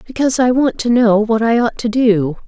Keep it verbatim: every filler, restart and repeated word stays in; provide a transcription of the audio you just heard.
because I want to know what I ought to do.